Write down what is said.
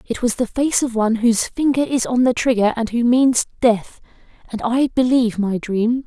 It was the face of one whose finger is on the trigger and who means death, and I believe my dream.